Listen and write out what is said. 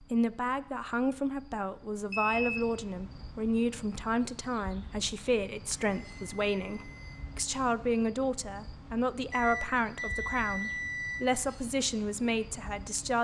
In the bag that hung from her belt was a vial of laudanum, renewed from time to time as she feared its strength was waning. This child being a daughter, and not the heir apparent of the crown, less opposition was made to her discharging